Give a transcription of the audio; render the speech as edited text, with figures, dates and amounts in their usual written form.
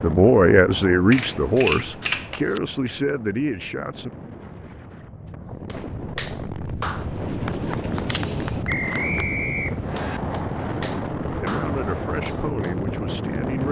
The boy, as they reached the horse, carelessly said that he had shot some... and mounted a fresh pony which was standing